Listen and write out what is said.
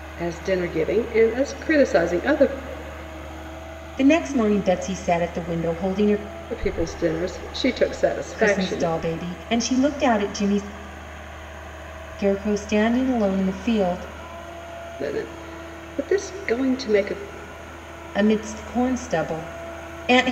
as dinner giving and us criticizing other. The next morning, Betsy sat at the window holding her people's dinners. She took satisfaction. Christmas doll baby, and she looked out at Jimmy's Scarecrow standing alone in the field. But this going to make amidst the corn stubble. Aunt